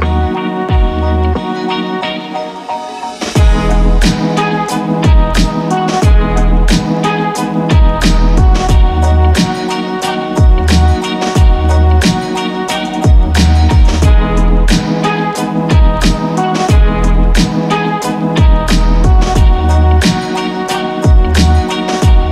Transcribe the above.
(no speech)